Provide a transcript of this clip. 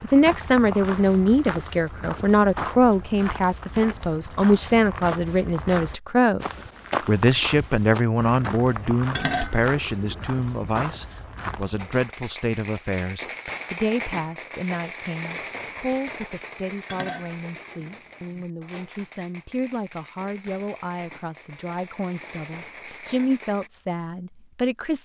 But the next summer there was no need of a scarecrow, for not a crow came past the fence post on which Santa Claus had written his notice to crows. Were this ship and everyone on board doomed to perish in this tomb of ice? It was a dreadful state of affairs. The day passed and night came, cold with a steady fall of rain and sleet, and when the wintry sun peered like a hard yellow eye across the dry corn stubble, Jimmy felt sad. But at Christmas